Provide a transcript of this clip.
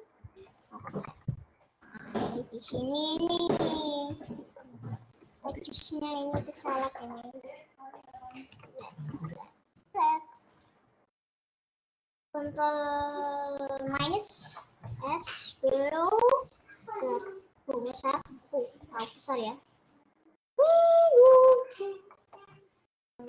Di sini nih. Pecusnya ini kesalak ini. Red. Control minus S below. Besar. Besar ya.